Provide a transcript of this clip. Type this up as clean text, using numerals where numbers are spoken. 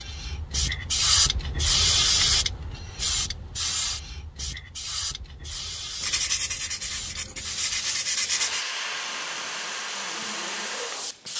(no speech)